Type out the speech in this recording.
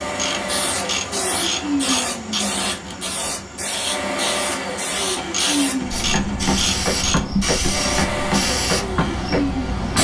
(no speech)